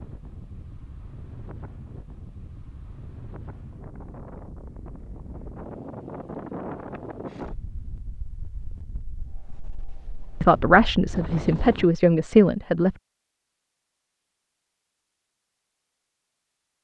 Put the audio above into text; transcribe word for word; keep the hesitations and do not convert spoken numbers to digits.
He thought the rashness of his impetuous young assailant had left